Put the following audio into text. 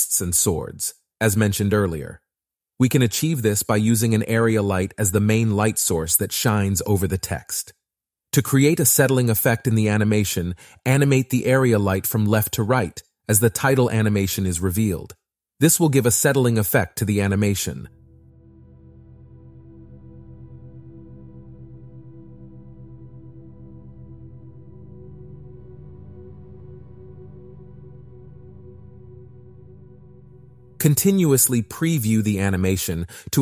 quests and swords, as mentioned earlier. We can achieve this by using an area light as the main light source that shines over the text. To create a settling effect in the animation, animate the area light from left to right as the title animation is revealed. This will give a settling effect to the animation. Continuously preview the animation to